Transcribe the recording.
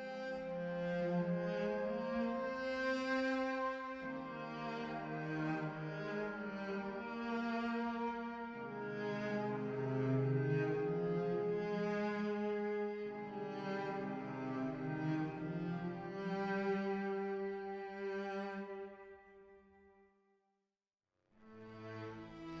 (no speech)